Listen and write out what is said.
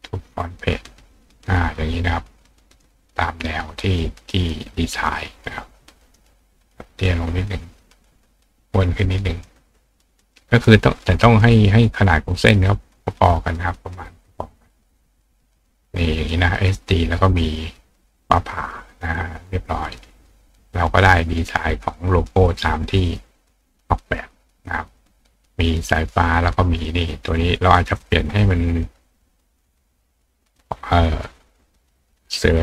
ทุกฟอนต์เพจอย่างนี้นะครับตามแนวที่ดีไซน์นะครับเตี้ยลงนิดหนึ่งวนขึ้นนิดหนึ่งก็คือต้องให้ขนาดของเส้นนะครับพอๆกันนะครับประมาณพอกันนี่อย่างนี้นะ SD แล้วก็มีฟ้าผ่าเรียบร้อยเราก็ได้ดีไซน์ของโลโก้ตามที่ออกแบบนะครับมีสายฟ้าแล้วก็มีนี่ตัวนี้เราอาจจะเปลี่ยนให้มันเสือ